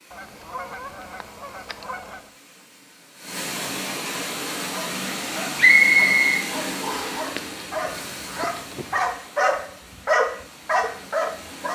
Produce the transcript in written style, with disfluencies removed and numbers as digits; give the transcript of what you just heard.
(no speech)